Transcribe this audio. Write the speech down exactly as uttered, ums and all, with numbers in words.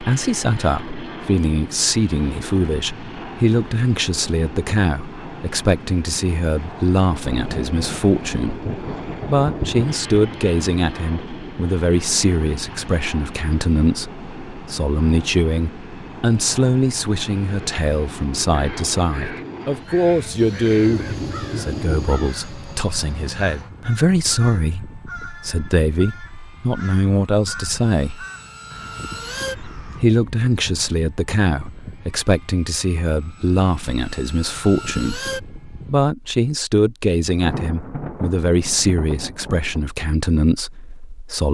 As he sat up, feeling exceedingly foolish, he looked anxiously at the cow, expecting to see her laughing at his misfortune. But she stood gazing at him with a very serious expression of countenance, solemnly chewing and slowly swishing her tail from side to side. "Of course you do," said Gobobbles, tossing his head. "I'm very sorry," said Davy, not knowing what else to say. He looked anxiously at the cow, expecting to see her laughing at his misfortune. But she stood gazing at him with a very serious expression of countenance,